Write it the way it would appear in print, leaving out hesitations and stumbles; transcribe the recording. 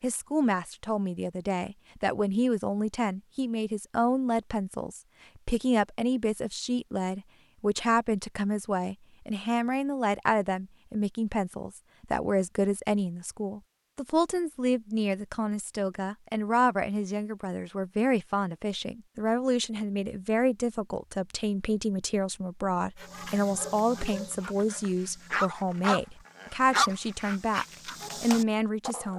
His schoolmaster told me the other day that when he was only 10, he made his own lead pencils, picking up any bits of sheet lead which happened to come his way, and hammering the lead out of them and making pencils that were as good as any in the school. The Fultons lived near the Conestoga, and Robert and his younger brothers were very fond of fishing. The Revolution had made it very difficult to obtain painting materials from abroad, and almost all the paints the boys used were homemade. Catch him, she turned back, and the man reached his home